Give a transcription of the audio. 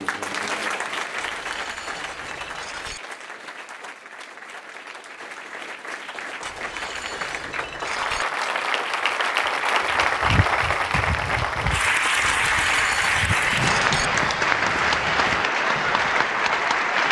(no speech)